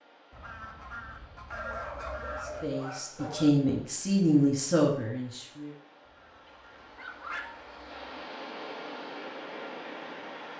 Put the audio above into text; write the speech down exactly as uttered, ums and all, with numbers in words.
His face became exceedingly sober and shrewd.